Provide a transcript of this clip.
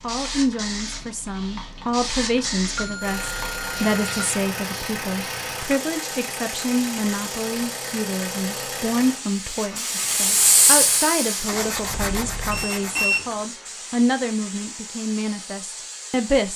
All enjoyments for some, all privations for the rest, that is to say, for the people. Privilege, exception, monopoly, feudalism, born from toil is said. Outside of political parties properly so called, another movement became manifest. Abyss